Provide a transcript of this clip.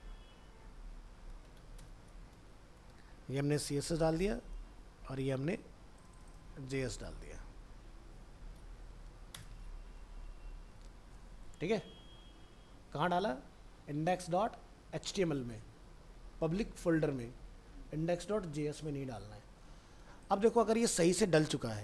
ये हमने CSS डाल दिया और ये हमने JS डाल दिया। ठीक है, कहाँ डाला? index.html में, पब्लिक फोल्डर में, index.js में नहीं डालना है। अब देखो अगर ये सही से डल चुका है,